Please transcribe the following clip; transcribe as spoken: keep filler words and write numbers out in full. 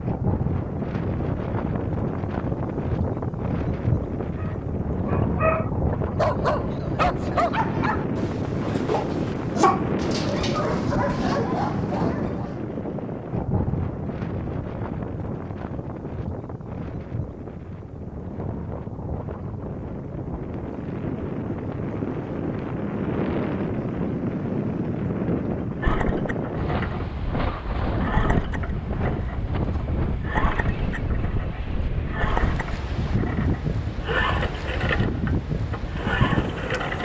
(no speech)